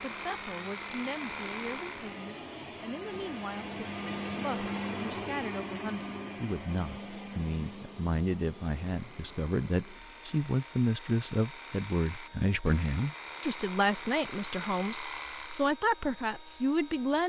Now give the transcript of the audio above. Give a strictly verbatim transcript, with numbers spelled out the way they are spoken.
But Bethel was condemned to a year's imprisonment, and in the meanwhile his six busts were scattered over London. He would not be minded if I had discovered that she was the mistress of Edward Ashburnham. Interested last night, Mister Holmes, so I thought perhaps you would be glad